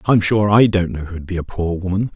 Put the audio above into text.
I'm sure I don't know who'd be a poor woman.